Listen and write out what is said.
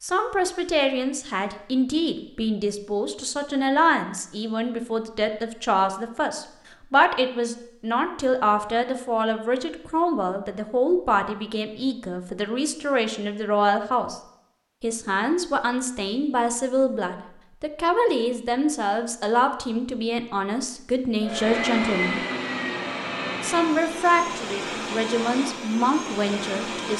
Some Presbyterians had indeed been disposed to such an alliance even before the death of Charles I, but it was not till after the fall of Richard Cromwell that the whole party became eager for the restoration of the royal house. His hands were unstained by civil blood. The Cavaliers themselves allowed him to be an honest, good-natured gentleman. Some refractory regiments might venture to